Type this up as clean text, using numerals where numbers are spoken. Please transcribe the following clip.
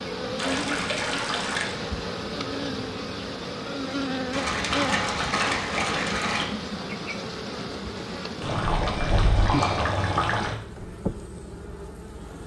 (no speech)